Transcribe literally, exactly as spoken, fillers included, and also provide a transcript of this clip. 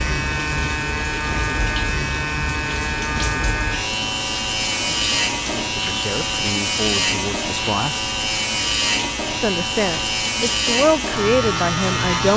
Gareth, leaning forward towards the squire. Understand, it's the world created by him I don't